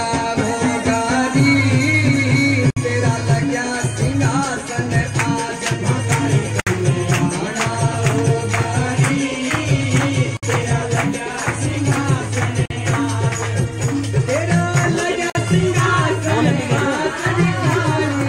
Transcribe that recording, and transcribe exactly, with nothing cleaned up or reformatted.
(no speech)